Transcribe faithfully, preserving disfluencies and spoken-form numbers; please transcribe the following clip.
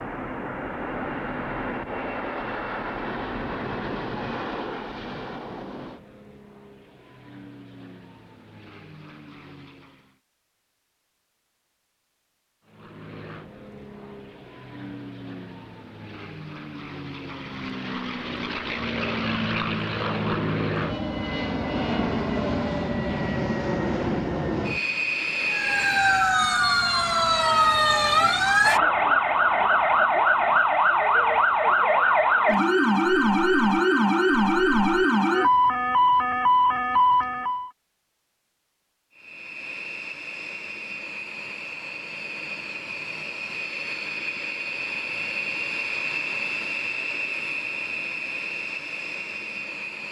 (no speech)